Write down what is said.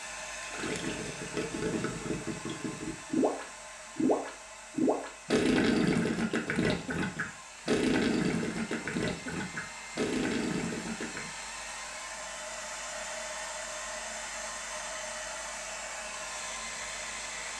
(no speech)